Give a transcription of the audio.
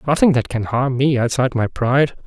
Nothing that can harm me outside my pride.